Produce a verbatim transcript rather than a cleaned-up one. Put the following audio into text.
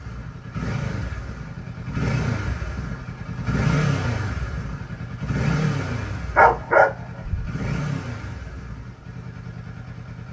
(no speech)